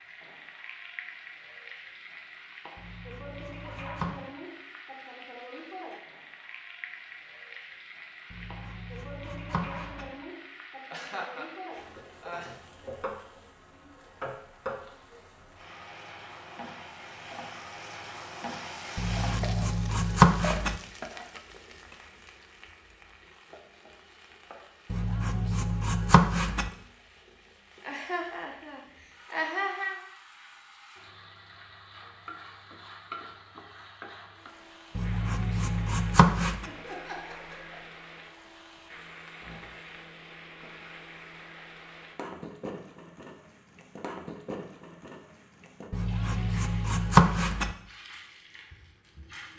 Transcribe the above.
Depois que a gente fez o creme, passamos para edulcorar. Depois que a gente fez o creme, passamos para edulcorar. Ai.